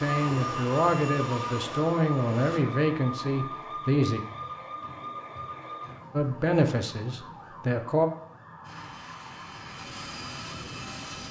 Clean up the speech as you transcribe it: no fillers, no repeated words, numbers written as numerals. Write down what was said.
Retain the prerogative of bestowing on every vacancy these benefices, their